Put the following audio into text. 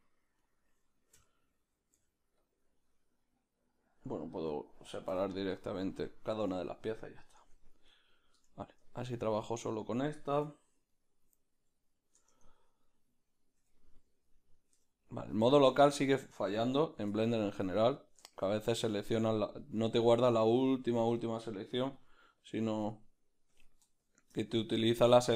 Bueno, puedo separar directamente cada una de las piezas y ya está. Vale, así trabajo solo con esta. Vale, el modo local sigue fallando en Blender en general. Que a veces selecciona no te guarda la última selección, sino que te utiliza la selección